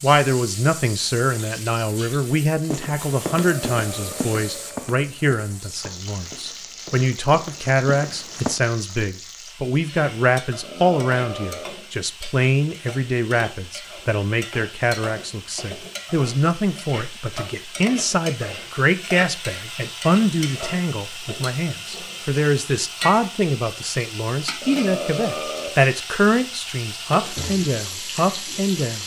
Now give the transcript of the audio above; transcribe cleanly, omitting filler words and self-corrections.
Why, there was nothing, sir, in that Nile River we hadn't tackled 100 times as boys right here in the St. Lawrence. When you talk of cataracts, it sounds big, but we've got rapids all around here, just plain, everyday rapids that'll make their cataracts look sick. There was nothing for it but to get inside that great gas bag and undo the tangle with my hands. For there is this odd thing about the St. Lawrence, even at Quebec, that its current streams up and down, up and down.